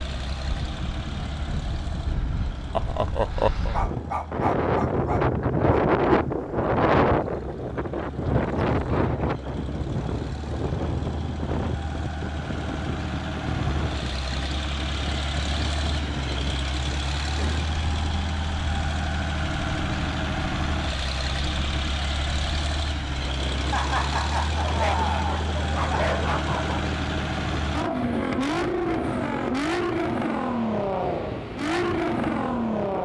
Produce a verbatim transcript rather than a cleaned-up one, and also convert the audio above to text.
(no speech)